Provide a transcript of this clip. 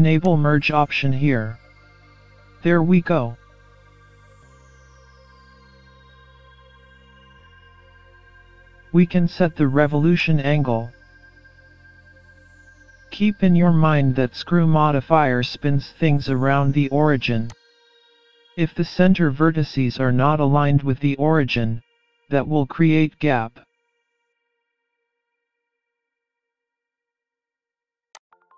Enable merge option here. There we go. We can set the revolution angle. Keep in your mind that screw modifier spins things around the origin. If the center vertices are not aligned with the origin, that will create gap.